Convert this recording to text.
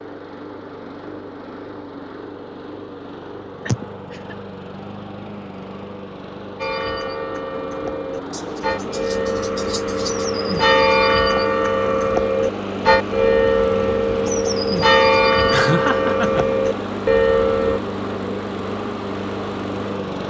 (no speech)